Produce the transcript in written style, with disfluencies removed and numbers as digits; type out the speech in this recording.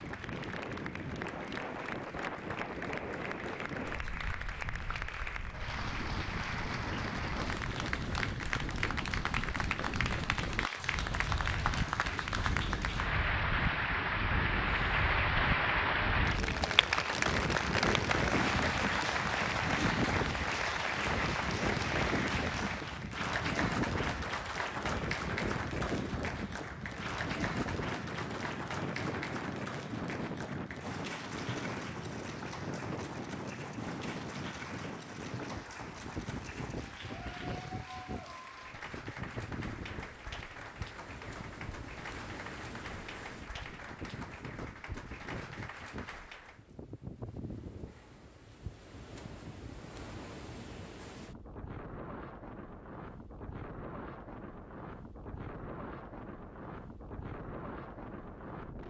(no speech)